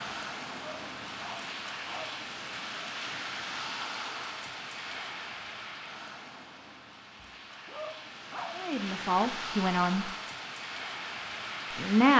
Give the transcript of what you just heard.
In the fall, he went on. Now